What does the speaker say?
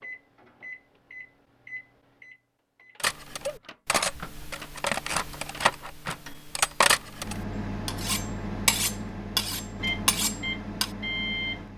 (no speech)